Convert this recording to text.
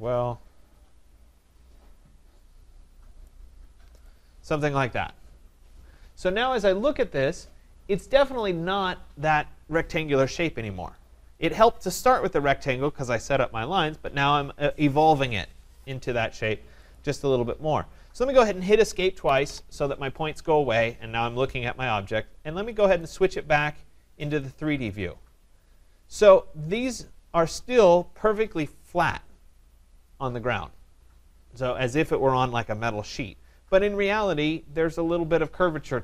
well, something like that. So now as I look at this, it's definitely not that rectangular shape anymore. It helped to start with the rectangle because I set up my lines, but now I'm evolving it into that shape just a little bit more. So let me go ahead and hit escape twice so that my points go away, and now I'm looking at my object. And let me go ahead and switch it back into the 3D view. So these are still perfectly flat on the ground, so as if it were on like a metal sheet. But in reality, there's a little bit of curvature